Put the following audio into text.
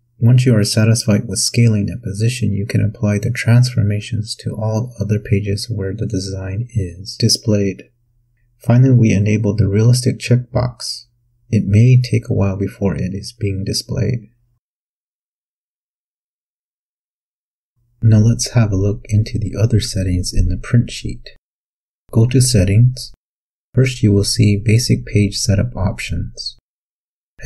Once you are satisfied with scaling and position, you can apply the transformations to all other pages where the design is displayed. Finally, we enable the realistic checkbox. It may take a while before it is being displayed. Now let's have a look into the other settings in the print sheet. Go to Settings. First you will see Basic Page Setup Options.